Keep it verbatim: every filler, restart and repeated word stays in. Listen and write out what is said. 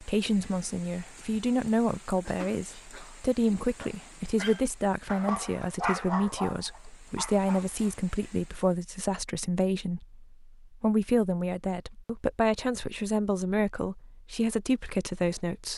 Patience, monseigneur, for you do not know what Colbert is. Study him quickly. It is with this dark financier as it is with meteors, which the eye never sees completely before the disastrous invasion. When we feel them we are dead. But by a chance which resembles a miracle, she has a duplicate of those notes.